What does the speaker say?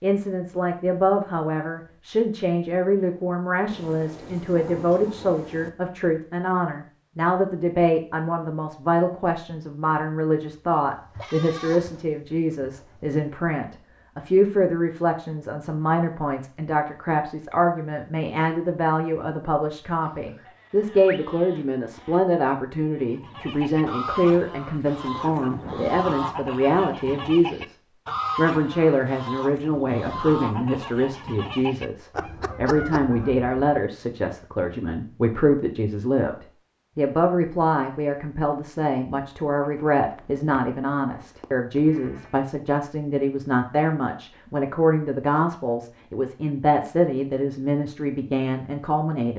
Incidents like the above, however, should change every lukewarm rationalist into a devoted soldier of truth and honor. Now that the debate on one of the most vital questions of modern religious thought, the historicity of Jesus, is in print, a few further reflections on some minor points in Dr. Crapsey's argument may add to the value of the published copy. This gave the clergyman a splendid opportunity to present in clear and convincing form the evidence for the reality of Jesus. Reverend Shaler has an original way of proving the historicity of Jesus. Every time we date our letters, suggests the clergyman, we prove that Jesus lived. The above reply, we are compelled to say, much to our regret, is not even honest. Of Jesus, by suggesting that he was not there much, when according to the Gospels, it was in that city that his ministry began and culminated.